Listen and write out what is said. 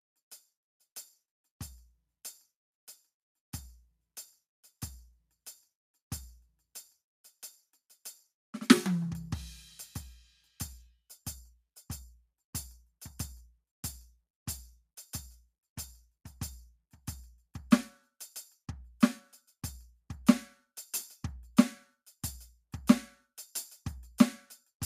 (no speech)